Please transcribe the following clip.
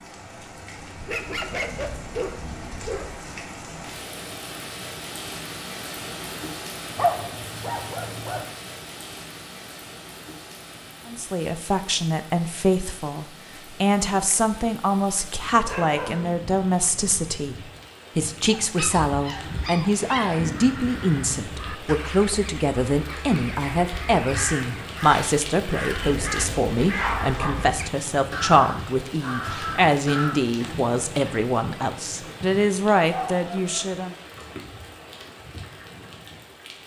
Intensely affectionate and faithful, and have something almost cat-like in their domesticity. His cheeks were sallow, and his eyes, deeply innocent, were closer together than any I have ever seen. My sister played hostess for me, and confessed herself charmed with Eve, as indeed was everyone else. It is right that you should...